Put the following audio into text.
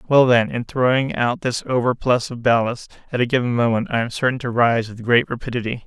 Well then, in throwing out this overplus of ballast, at a given moment I am certain to rise with great rapidity.